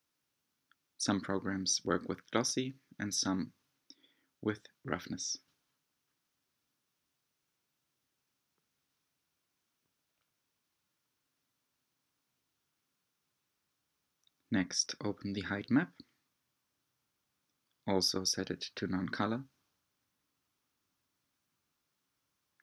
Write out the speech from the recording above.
Some programs work with glossy and some with roughness. Next, open the height map. Also set it to non-color.